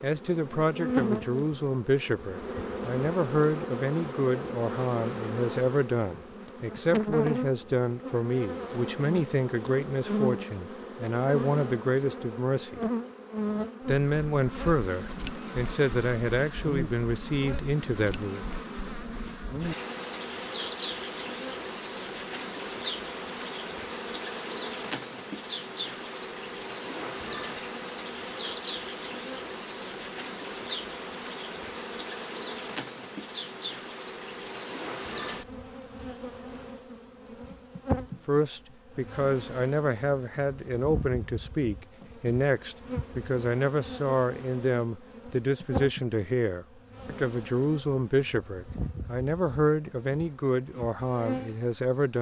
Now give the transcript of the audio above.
As to the project of a Jerusalem bishopric, I never heard of any good or harm it has ever done, except what it has done for me, which many think a great misfortune, and I one of the greatest of mercy. Then men went further, and said that I had actually been received into that group. First, because I never have had an opening to speak, and next, because I never saw in them the disposition to hear. Of a Jerusalem bishopric, I never heard of any good or harm it has ever done.